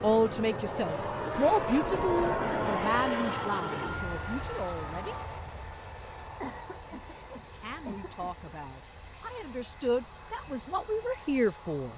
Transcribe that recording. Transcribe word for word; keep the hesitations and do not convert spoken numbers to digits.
All to make yourself more beautiful than a man who's blind to your beauty already? What can we talk about? I understood that was what we were here for.